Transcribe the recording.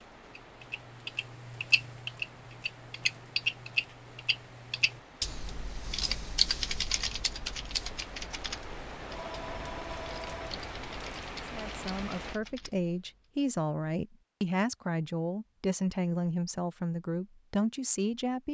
Handsome, of perfect age, he's all right. He has, cried Joel, disentangling himself from the group. Don't you see, Jappy?